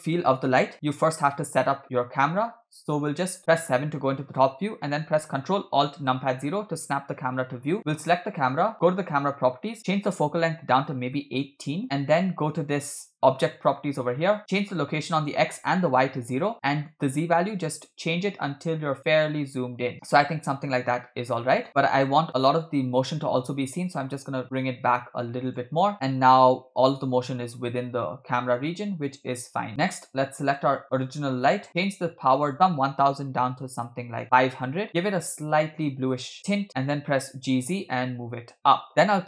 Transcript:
field of the light, you first have to set up your camera. So we'll just press 7 to go into the top view and then press Ctrl Alt numpad 0 to snap the camera to view. We'll select the camera, go to the camera properties, change the focal length down to maybe 18, and then go to this object properties over here, change the location on the X and the Y to 0, and the Z value, just change it until you're fairly zoomed in. So I think something like that is alright, but I want a lot of the motion to also be seen, so I'm just gonna bring it back a little bit more, and now all of the motion is within the camera region, which is fine. Next, let's select our original light, change the power from 1000 down to something like 500, give it a slightly bluish tint, and then press GZ and move it up. Then I'll